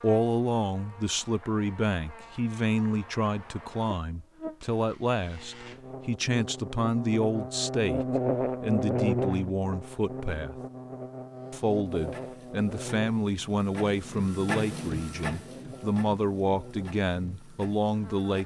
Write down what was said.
All along the slippery bank he vainly tried to climb, till at last he chanced upon the old stake and the deeply worn footpath. Folded, and the families went away from the lake region, the mother walked again along the lake